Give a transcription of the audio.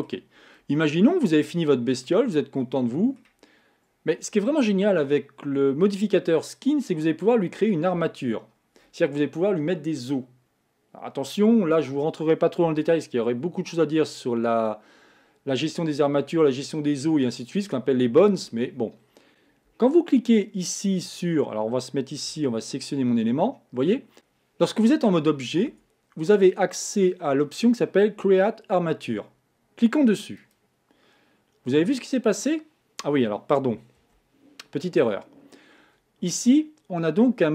Ok. Imaginons que vous avez fini votre bestiole, vous êtes content de vous. Mais ce qui est vraiment génial avec le modificateur skin, c'est que vous allez pouvoir lui créer une armature. C'est-à-dire que vous allez pouvoir lui mettre des os. Alors, attention, là je ne vous rentrerai pas trop dans le détail, parce qu'il y aurait beaucoup de choses à dire sur la gestion des armatures, la gestion des os et ainsi de suite, ce qu'on appelle les bones, mais bon. Quand vous cliquez ici sur, alors on va se mettre ici, on va sélectionner mon élément, vous voyez, lorsque vous êtes en mode objet, vous avez accès à l'option qui s'appelle Create Armature. Cliquons dessus. Vous avez vu ce qui s'est passé? Ah oui, alors pardon, petite erreur. Ici, on a donc un